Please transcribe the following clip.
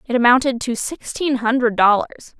It amounted to $1,600.